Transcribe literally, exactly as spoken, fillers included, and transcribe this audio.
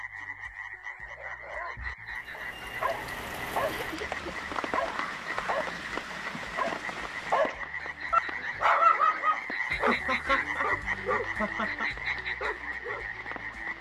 (no speech)